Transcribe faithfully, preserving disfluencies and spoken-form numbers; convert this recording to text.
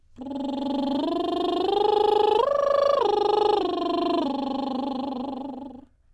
(no speech)